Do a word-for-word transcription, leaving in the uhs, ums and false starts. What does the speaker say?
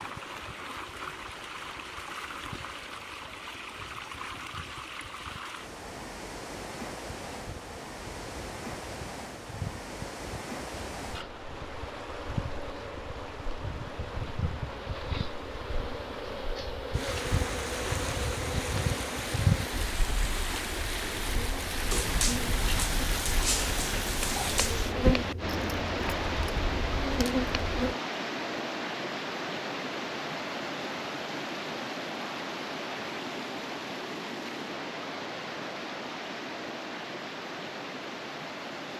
(no speech)